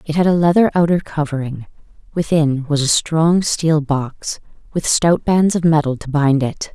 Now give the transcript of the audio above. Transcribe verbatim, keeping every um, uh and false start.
It had a leather outer covering. Within was a strong steel box, with stout bands of metal to bind it.